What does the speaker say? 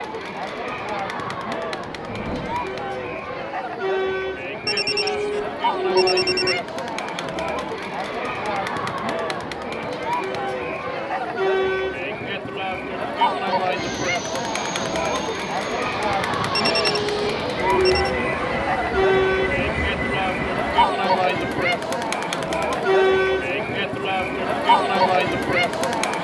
(no speech)